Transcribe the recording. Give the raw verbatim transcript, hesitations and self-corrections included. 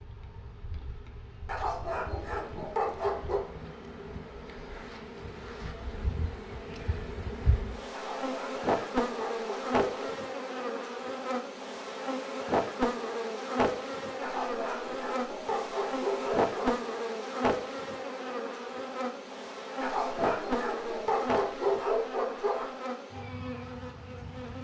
(no speech)